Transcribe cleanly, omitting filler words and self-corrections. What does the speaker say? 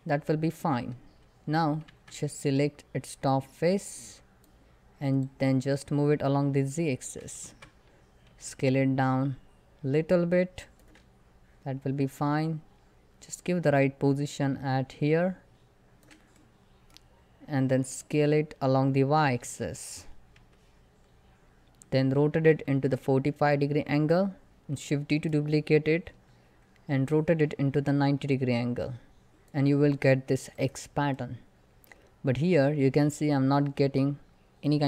That will be fine. Now just select its top face and then just move it along the z-axis. Scale it down little bit. That will be fine. Just give the right position at here and then scale it along the y-axis. Then rotate it into the 45-degree angle and Shift D to duplicate it and rotate it into the 90-degree angle, and you will get this X pattern. But here you can see I'm not getting any kind